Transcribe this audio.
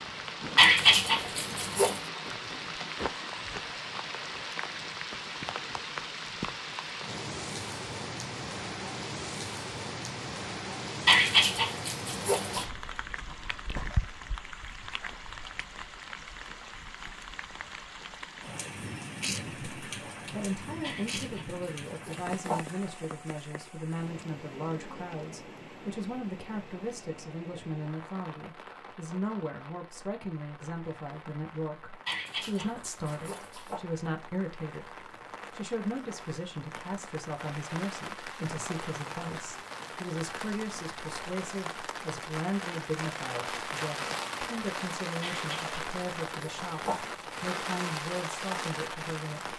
The entire inevitability of devising administrative measures for the management of large crowds, which is one of the characteristics of Englishmen in authority, is nowhere more strikingly exemplified than at York. She was not startled, she was not irritated. She showed no disposition to cast herself on his mercy and to seek his advice. He was as courteous, as persuasive, as blandly dignified as ever. Tender consideration to prepare her for the shock. No kind words softened it to her limit.